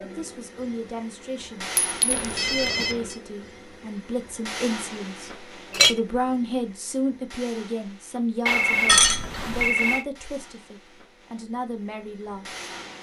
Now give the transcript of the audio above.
But this was only a demonstration, making sheer obesity and blitzing insolence. So the brown head soon appeared again, some yards ahead, and there was another twist of it, and another merry laugh.